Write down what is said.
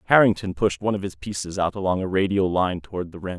Harrington pushed one of his pieces out along a radial line toward the rim.